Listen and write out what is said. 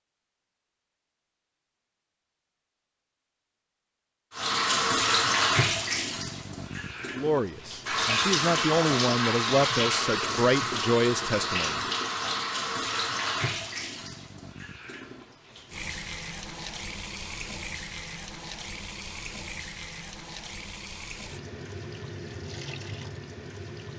Glorious. And she is not the only one that has left us such bright, joyous testimony.